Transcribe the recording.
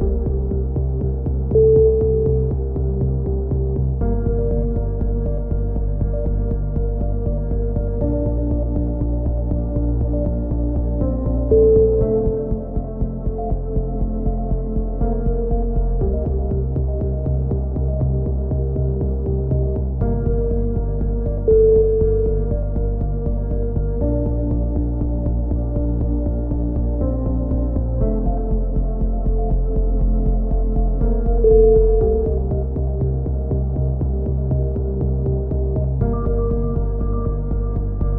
(no speech)